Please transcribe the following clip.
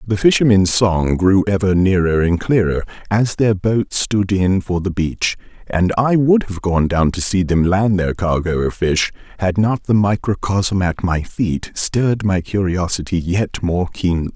The fishermen's song grew ever nearer and clearer as their boat stood in for the beach, and I would have gone down to see them land their cargo of fish had not the microcosm at my feet stirred my curiosity yet more keenly.